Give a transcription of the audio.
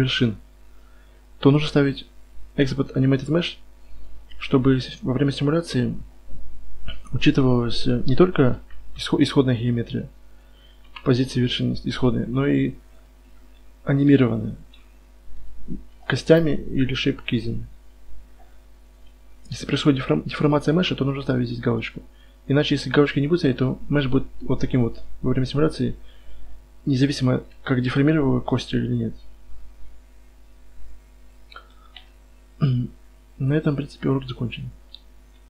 вершин, то нужно ставить Export Animated Mesh, чтобы во время симуляции учитывалась не только исходная геометрия, позиции вершин исходные, но и анимированные костями или шейп-кизами. Если происходит деформация меша, то нужно ставить здесь галочку. Иначе, если галочки не будет стоять, то меш будет вот таким вот во время симуляции, независимо, как деформировала кость или нет. На этом, в принципе, урок закончен.